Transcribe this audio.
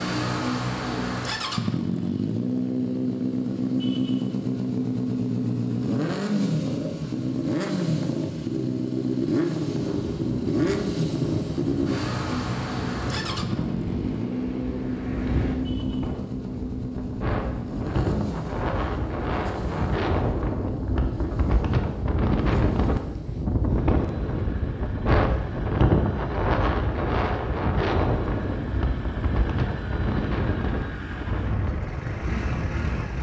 (no speech)